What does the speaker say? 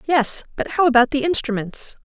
Yes, but how about the instruments?